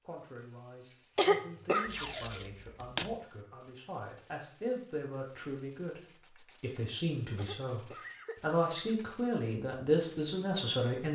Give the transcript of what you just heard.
Contrary-wise, even things by nature are not good undesired, as if they were truly good, if they seem to be so. And I see clearly that this is necessary in